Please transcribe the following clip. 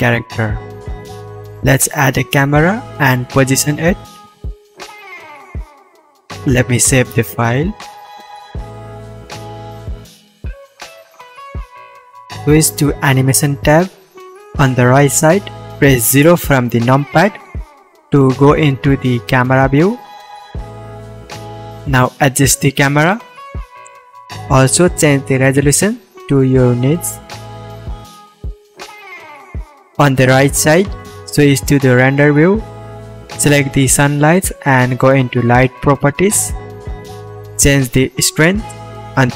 character. Let's add a camera and position it. Let me save the file. Switch to Animation tab. On the right side, press 0 from the numpad to go into the camera view. Now adjust the camera. Also change the resolution to your needs. On the right side, switch to the render view. Select the sunlight and go into light properties. Change the strength